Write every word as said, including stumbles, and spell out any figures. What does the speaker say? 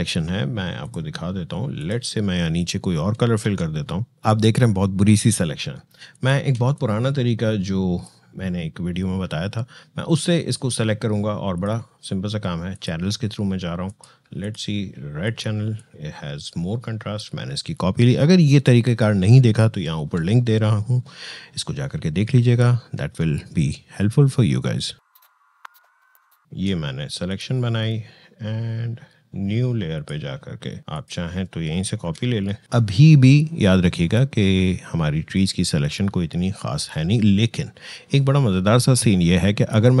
Section है, मैं आपको दिखा देता हूँ। लेट्स से मैं यहाँ नीचे कोई और कलर फिल कर देता हूँ। आप देख रहे हैं बहुत बुरी सी सिलेक्शन है। मैं एक बहुत पुराना तरीका जो मैंने एक वीडियो में बताया था, मैं उससे इसको सेलेक्ट करूँगा और बड़ा सिंपल सा काम है। चैनल्स के थ्रू मैं जा रहा हूँ। Let's see red channel, it has more contrast. मैंने इसकी कॉपी ली। अगर ये तरीक़ेकार नहीं देखा तो यहाँ ऊपर लिंक दे रहा हूँ, इसको जा कर के देख लीजिएगा। That will be helpful for you guys. ये मैंने सेलेक्शन बनाई एंड न्यू लेयर पे जा कर के आप चाहें तो यहीं से कॉपी ले लें। अभी भी याद रखिएगा कि हमारी ट्रीज़ की सिलेक्शन कोई इतनी ख़ास है नहीं, लेकिन एक बड़ा मज़ेदार सा सीन ये है कि अगर मैं